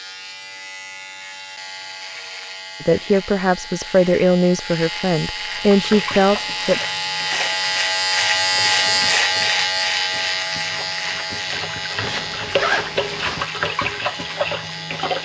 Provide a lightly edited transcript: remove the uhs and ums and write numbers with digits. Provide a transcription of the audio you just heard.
That here perhaps was further ill news for her friend, and she felt that